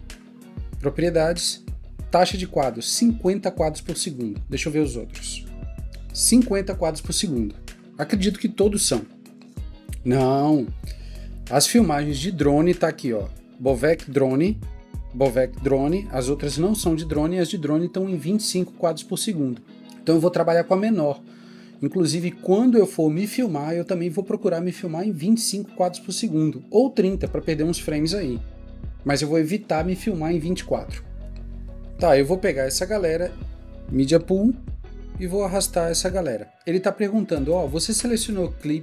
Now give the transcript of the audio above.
Propriedades, taxa de quadros, 50 quadros por segundo. Deixa eu ver os outros. 50 quadros por segundo. Acredito que todos são. Não. As filmagens de drone tá aqui, ó. Bovec Drone, as outras não são de drone, e as de drone estão em 25 quadros por segundo. Então eu vou trabalhar com a menor. Inclusive, quando eu for me filmar, eu também vou procurar me filmar em 25 quadros por segundo, ou 30, para perder uns frames aí. Mas eu vou evitar me filmar em 24. Tá, eu vou pegar essa galera, Media Pool, e vou arrastar essa galera. Ele está perguntando, ó, você selecionou